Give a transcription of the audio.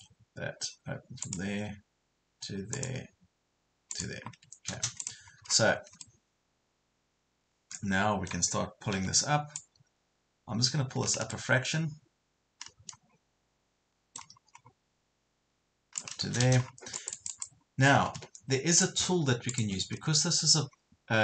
that open from there to there to there. Okay, so now we can start pulling this up. I'm just going to pull this up a fraction up to there. Now there is a tool that we can use because this is a